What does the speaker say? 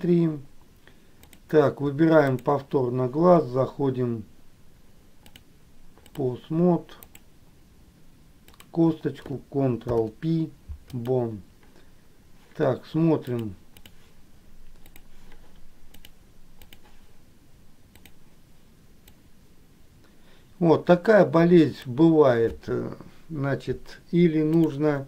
стрим. Так, выбираем повторно глаз, заходим в Pulse Mode, косточку, Ctrl-P, Bone. Так, смотрим. Вот такая болезнь бывает. Значит, или нужно